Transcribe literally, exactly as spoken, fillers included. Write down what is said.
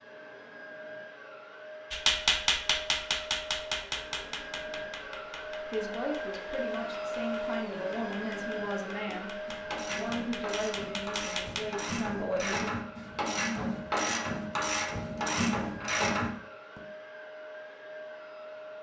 His wife was pretty much the same kind of a woman as he was a man, one who delighted in making the slaves tremble at him.